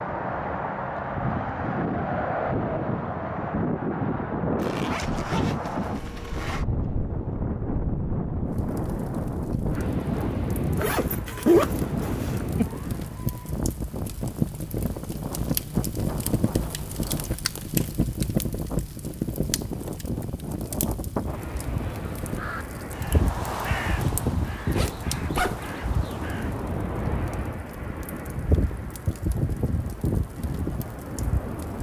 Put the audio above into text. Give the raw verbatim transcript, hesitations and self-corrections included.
(no speech)